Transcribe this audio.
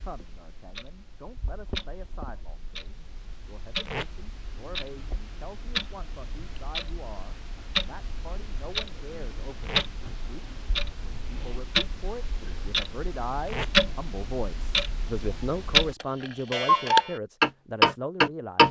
Come, D'Artagnan, don't let us play a sidelong game. Your heavy patience, your evasion, tells me at once on whose side you are. In that party no one dares openly to speak. When people repeat for it is with averted eyes and humble voice. It was with no corresponding jubilation of spirits that I slowly realized